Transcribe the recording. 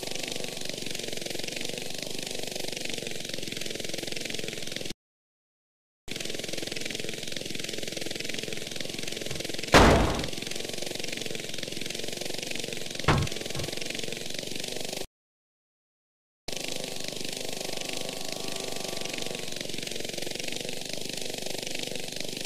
(no speech)